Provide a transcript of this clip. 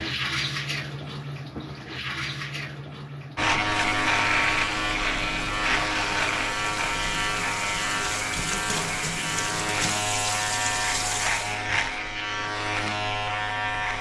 (no speech)